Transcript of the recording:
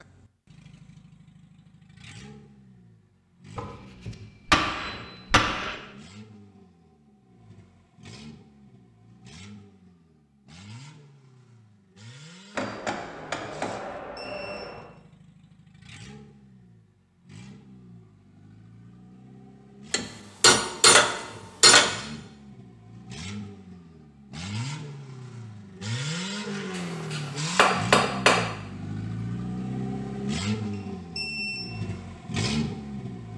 (no speech)